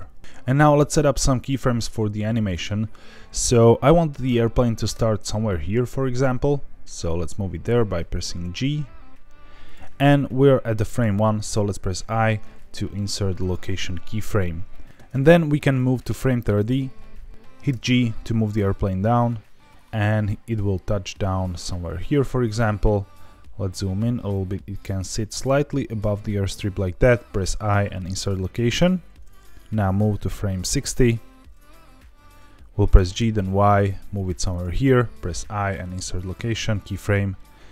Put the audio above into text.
And now let's set up some keyframes for the animation. So I want the airplane to start somewhere here, for example. So let's move it there by pressing G. And we're at the frame 1, so let's press I to insert the location keyframe. And then we can move to frame 30, hit G to move the airplane down, and it will touch down somewhere here, for example. Let's zoom in a little bit. It can sit slightly above the airstrip like that. Press I and insert location. Now move to frame 60. We'll press G, then Y, move it somewhere here. Press I and insert location, keyframe.